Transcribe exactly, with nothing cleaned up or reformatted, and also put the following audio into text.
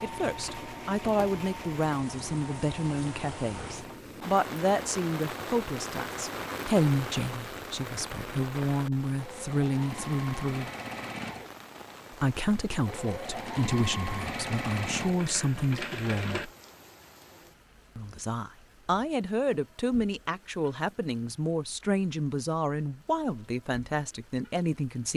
At first, I thought I would make the rounds of some of the better-known cafes, but that seemed a hopeless task. "Tell me, Jamie," she whispered, her warm breath thrilling through and through. I can't account for it, intuition perhaps, but I'm sure something's wrong. Well, as I. I had heard of too many actual happenings more strange and bizarre and wildly fantastic than anything conceivable.